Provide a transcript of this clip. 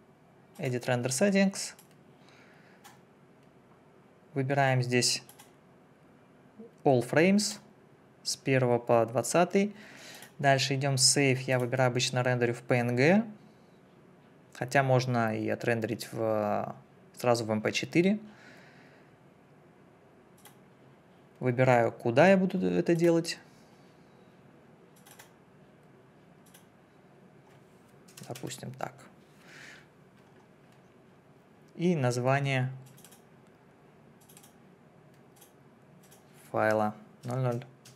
Edit Render Settings. Выбираем здесь All Frames с 1 по 20. Дальше идем Save. Я выбираю обычно рендерю в PNG. Хотя можно и отрендерить сразу в MP4. Выбираю, куда я буду это делать. Допустим, так. И название файла 00.